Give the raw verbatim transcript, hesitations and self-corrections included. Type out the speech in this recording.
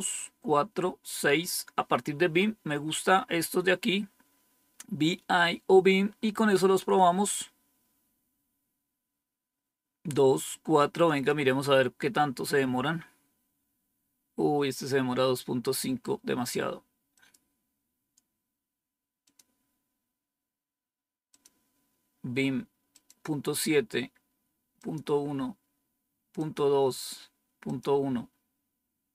cuatro, seis. A partir de B I M me gusta estos de aquí, B I o B I M, y con eso los probamos. dos, cuatro, venga, miremos a ver qué tanto se demoran. Uy, este se demora dos punto cinco, demasiado. B I M punto siete, punto uno, punto dos, punto uno.